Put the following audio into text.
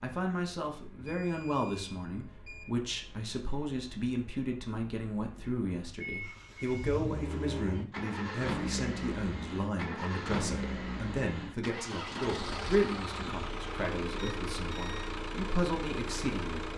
I find myself very unwell this morning, which I suppose is to be imputed to my getting wet through yesterday. He will go away from his room, leaving every cent he owns lying on the dresser, and then forget to lock the door. Really, Mr. Collins, cried Elizabeth with some warmth, you puzzle me exceedingly.